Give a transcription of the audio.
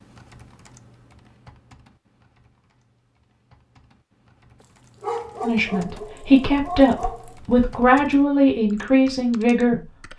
Punishment. He kept up, with gradually increasing vigor,